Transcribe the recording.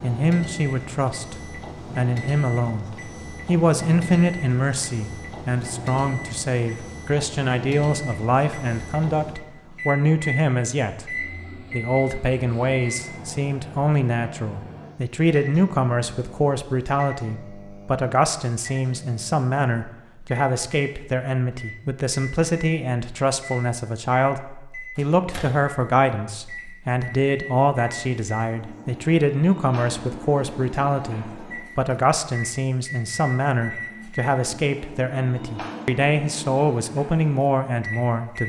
In him she would trust, and in him alone. He was infinite in mercy and strong to save. Christian ideals of life and conduct were new to him as yet. The old pagan ways seemed only natural. They treated newcomers with coarse brutality, but Augustine seems in some manner to have escaped their enmity. With the simplicity and trustfulness of a child, he looked to her for guidance, and did all that she desired. They treated newcomers with coarse brutality, but Augustine seems in some manner to have escaped their enmity. Every day his soul was opening more and more to